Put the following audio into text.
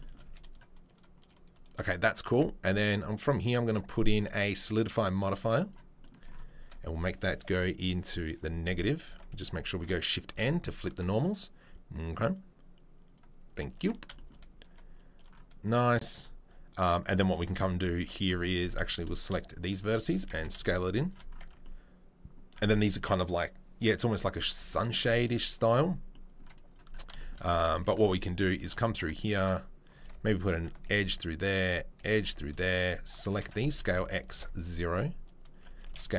Okay, that's cool. And then from here, I'm going to put in a solidify modifier, and we'll make that go into the negative. Just make sure we go Shift N to flip the normals. Okay. Thank you. Nice. And then what we can come and do here is actually we'll select these vertices and scale it in. And then these are kind of like, yeah, it's almost like a sunshade-ish style. But what we can do is come through here, maybe put an edge through there, select these, scale X 0, scale